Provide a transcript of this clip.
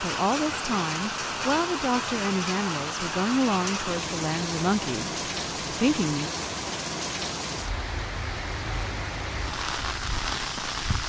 For all this time, while the doctor and his animals were going along towards the land of the monkeys, thinking